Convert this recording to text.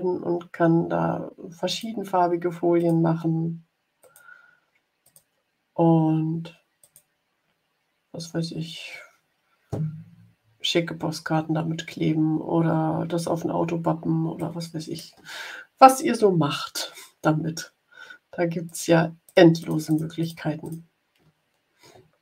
und kann da verschiedenfarbige Folien machen. Und was weiß ich, schicke Postkarten damit kleben oder das auf ein Auto bappen oder was weiß ich, was ihr so macht damit. Da gibt es ja endlose Möglichkeiten.